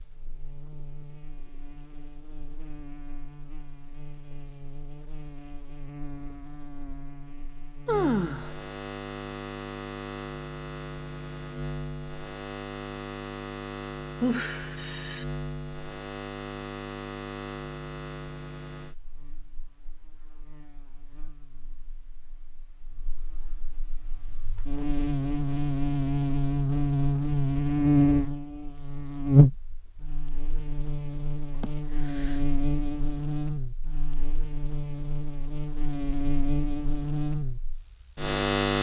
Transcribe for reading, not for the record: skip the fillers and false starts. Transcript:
Uf.